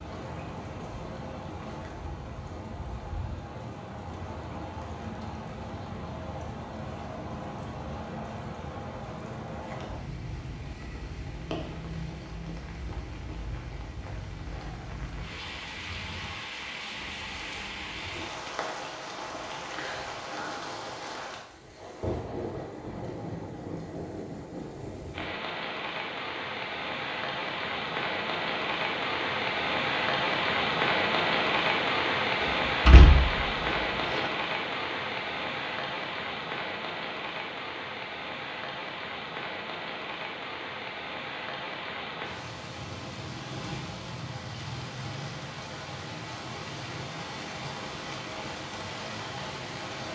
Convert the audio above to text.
(no speech)